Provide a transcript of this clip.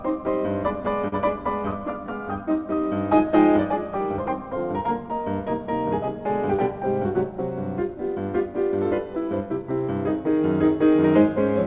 (no speech)